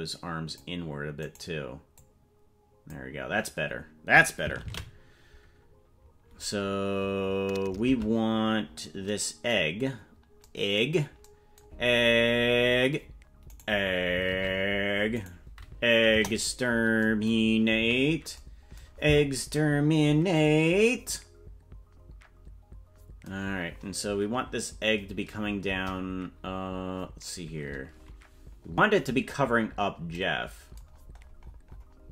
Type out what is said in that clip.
those arms inward a bit too. There we go. That's better. That's better. So we want this egg. Egg. Egg. Egg. Exterminate. Exterminate. Alright, and so we want this egg to be coming down, let's see here. We want it to be covering up Jeff.